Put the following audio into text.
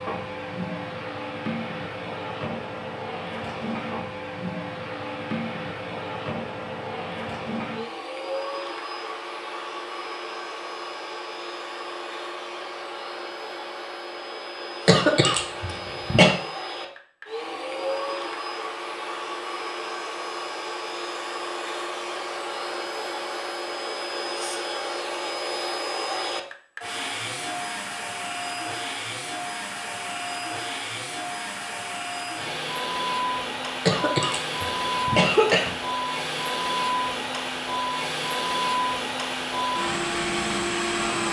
(no speech)